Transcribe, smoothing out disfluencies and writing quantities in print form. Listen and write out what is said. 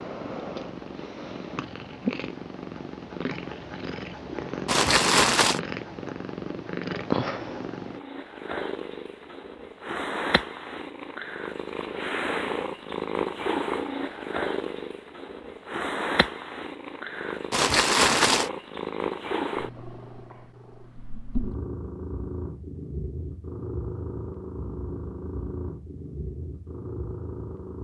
(no speech)